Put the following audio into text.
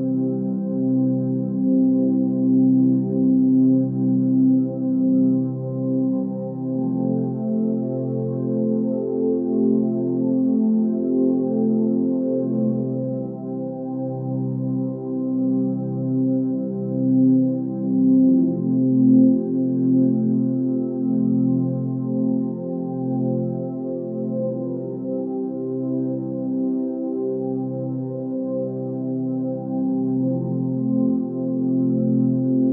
(no speech)